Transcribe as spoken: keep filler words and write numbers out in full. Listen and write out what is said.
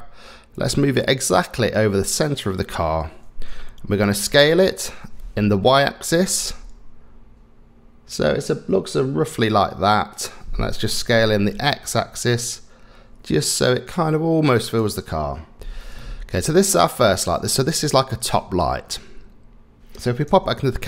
Let's move it exactly over the center of the car. We're going to scale it in the Y-axis. So it looks roughly like that. And let's just scale in the X-axis, just so it kind of almost fills the car. Okay, so this is our first light. So this is like a top light. So if we pop back into the